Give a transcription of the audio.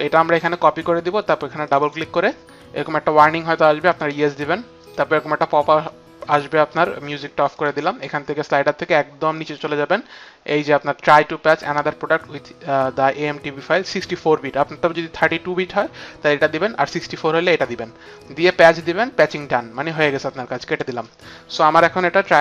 এটা আমরা এখানে কপি করে দিব, তারপর এখানে ডাবল ক্লিক করে এরকম একটা ওয়ার্নিং হয়তো আসবে, আপনার ইয়েস দিবেন, তারপর এরকম একটা পপ আপ আসবে, আপনার মিউজিকটা অফ করে দিলাম। এখান থেকে স্লাইডার থেকে একদম নিচে চলে যাবেন, এই যে আপনার try to patch another product with the AMTP file 64 bit, আপনারটা যদি 32 বিট হয় তাহলে এটা দিবেন, আর 64 হলে এটা দিবেন, দিয়ে প্যাচ দিবেন, প্যাচিং ডান, মানে হয়ে গেছে আপনার কাজ, কেটে দিলাম। সো আমার এখন এটা